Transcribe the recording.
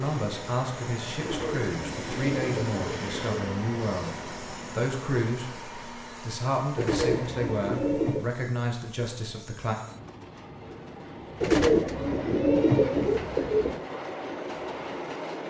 Columbus asked of his ship's crews for 3 days more to discover a new world. Those crews, disheartened at the signals they were, recognized the justice of the clap.